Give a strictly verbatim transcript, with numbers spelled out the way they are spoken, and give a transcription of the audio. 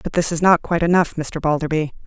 But this is not quite enough, Mister Balderby.